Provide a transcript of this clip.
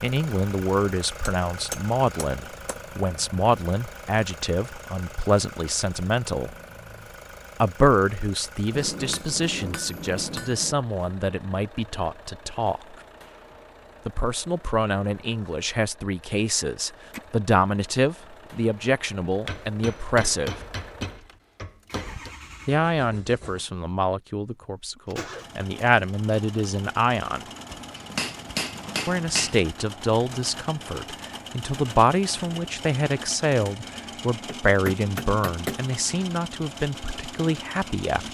In England, the word is pronounced maudlin, whence maudlin, adjective, unpleasantly sentimental. A bird whose thievish disposition suggested to someone that it might be taught to talk. The personal pronoun in English has 3 cases: the dominative, the objectionable, and the oppressive. The ion differs from the molecule, the corpuscle, and the atom in that it is an ion. We're in a state of dull discomfort until the bodies from which they had exhaled were buried and burned, and they seemed not to have been particularly happy after.